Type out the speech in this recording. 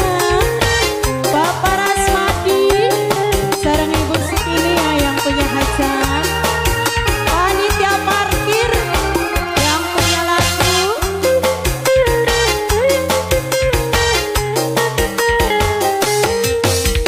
(no speech)